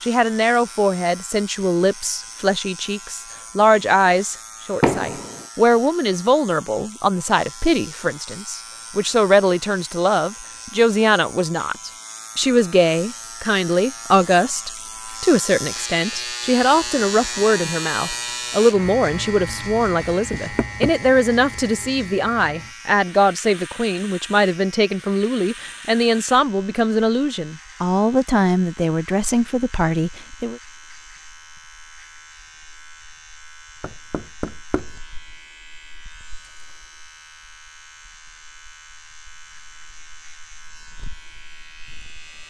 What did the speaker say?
She had a narrow forehead, sensual lips, fleshy cheeks, large eyes, short sight. Where a woman is vulnerable, on the side of pity, for instance, which so readily turns to love, Josiana was not. She was gay, kindly, august, to a certain extent. She had often a rough word in her mouth. A little more, and she would have sworn like Elizabeth. In it there is enough to deceive the eye. Add God Save the Queen, which might have been taken from Lully, and the ensemble becomes an illusion. All the time that they were dressing for the party, they were...